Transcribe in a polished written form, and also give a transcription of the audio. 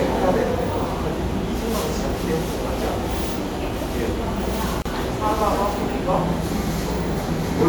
(no speech)